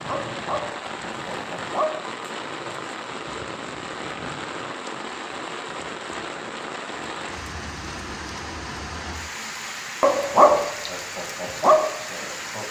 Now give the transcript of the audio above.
(no speech)